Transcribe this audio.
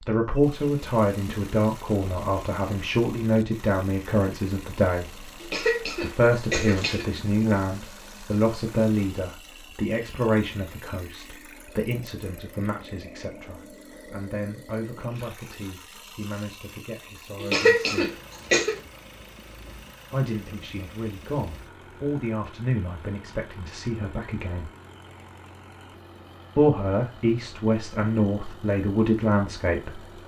The reporter retired into a dark corner after having shortly noted down the occurrences of the day. The first appearance of this new land, the loss of their leader, the exploration of the coast, the incident of the matches, etc. And then, overcome by fatigue, he managed to forget his sorrows in sleep. I didn't think she had really gone. All the afternoon I've been expecting to see her back again. For her, east, west and north lay the wooded landscape,